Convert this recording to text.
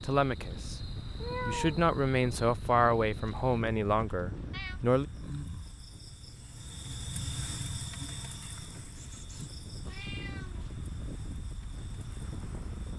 Telemachus, you should not remain so far away from home any longer, nor...